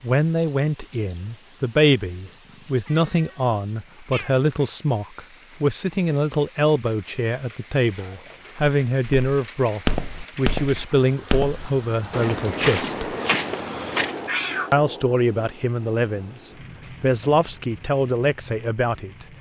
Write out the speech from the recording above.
When they went in, the baby, with nothing on but her little smock, was sitting in a little elbow chair at the table, having her dinner of broth, which she was spilling all over her little chest. Story about him and the Levins. Veslovsky told Alexey about it,